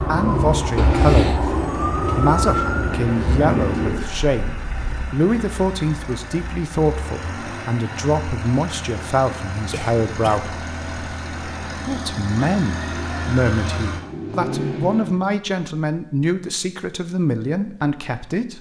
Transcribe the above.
Anne Vostroy coloured. Mazarin yellow with shame. Louis XIV was deeply thoughtful, and a drop of moisture fell from his pale brow. "What men?" murmured he. "That one of my gentlemen knew the secret of the million, and kept it,